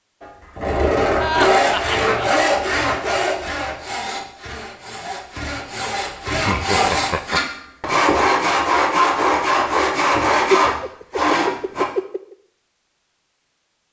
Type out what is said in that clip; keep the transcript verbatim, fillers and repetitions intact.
(no speech)